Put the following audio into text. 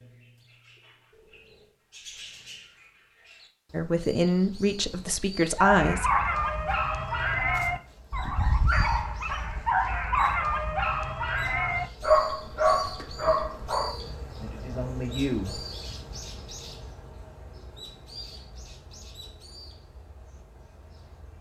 Within reach of the speaker's eyes. It is only you.